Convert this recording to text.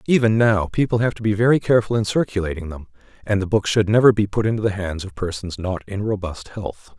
Even now, people have to be very careful in circulating them, and the book should never be put into the hands of persons not in robust health.